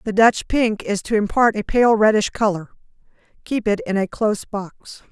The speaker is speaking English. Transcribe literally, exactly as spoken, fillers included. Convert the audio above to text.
The Dutch pink is to impart a pale reddish color. Keep it in a close box.